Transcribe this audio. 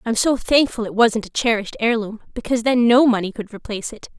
I'm so thankful it wasn't a cherished heirloom, because then no money could replace it.